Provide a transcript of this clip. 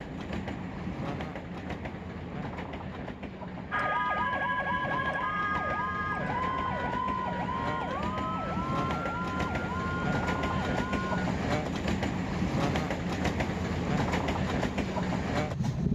(no speech)